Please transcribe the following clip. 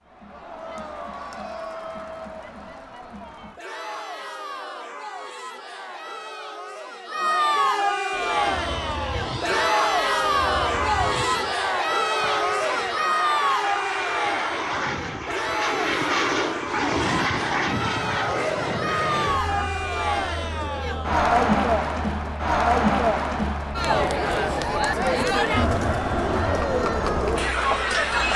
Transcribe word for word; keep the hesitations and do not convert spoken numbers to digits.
(no speech)